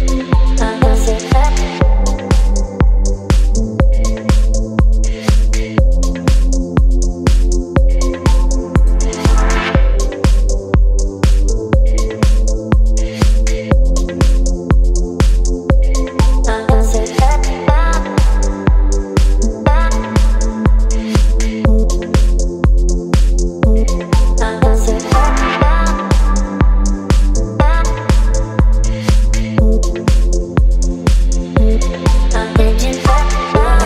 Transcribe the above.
(no speech)